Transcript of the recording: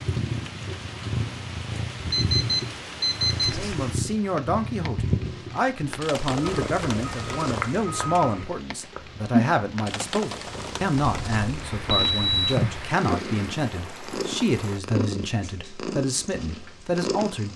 Name of Senor Don Quixote. I confer upon you the government of one of no small importance that I have at my disposal. I am not, and, so far as one can judge, cannot be enchanted. She it is that is enchanted, that is smitten, that is altered